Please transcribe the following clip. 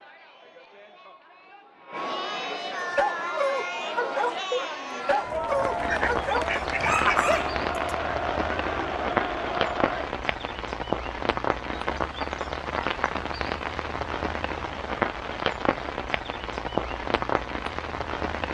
(no speech)